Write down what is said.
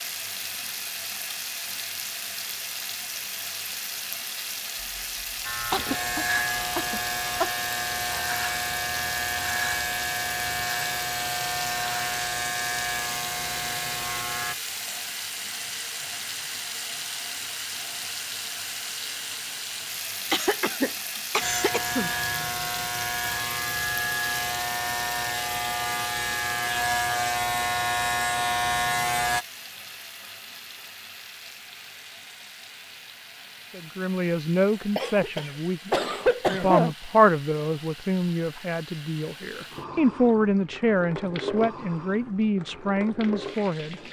Grimly has no confession of weakness. Bomb a part of those with whom you have had to deal here. Leaned forward in the chair until the sweat in great beads sprang from his forehead.